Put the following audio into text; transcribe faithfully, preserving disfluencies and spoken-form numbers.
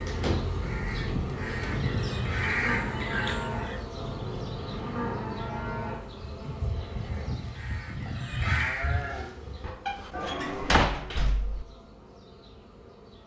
(no speech)